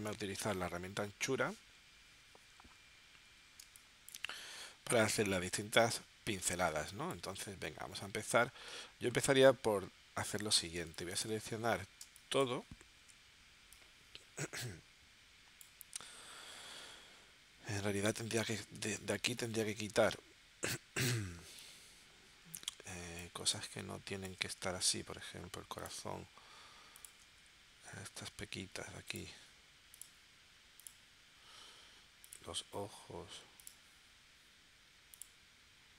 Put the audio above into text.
Voy a utilizar la herramienta anchura para hacer las distintas pinceladas, ¿no? Entonces, venga, vamos a empezar. Yo empezaría por hacer lo siguiente. Voy a seleccionar todo. En realidad tendría que de aquí tendría que quitar cosas que no tienen que estar así, por ejemplo el corazón, estas pequitas de aquí, los ojos,